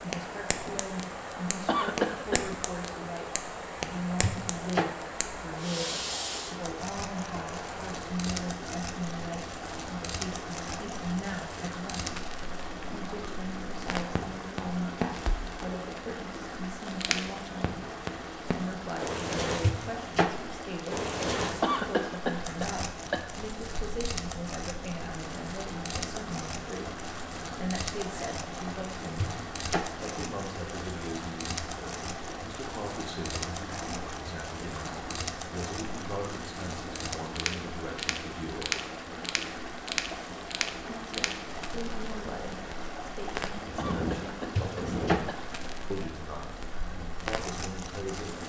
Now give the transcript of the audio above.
This particular food course that we want to live, to go on and on, tasting now as well. In different what is it, different species of water. And reply to the various questions. Stay with us as this course will come to an end. Make dispositions without the fan and ready as soon as you please. And that being said, we welcome you. Like the monks at the video games, Mr. Crawford said one thing to me this afternoon. Yes, it would be rather expensive to go on limited directions to Europe. That's it. There's no way facing consideration of the state. Told you tonight, Crawford won't tell you